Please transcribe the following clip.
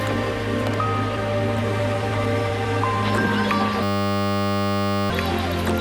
(no speech)